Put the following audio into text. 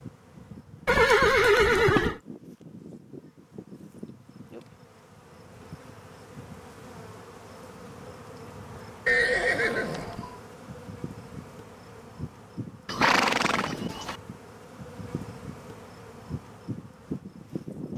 (no speech)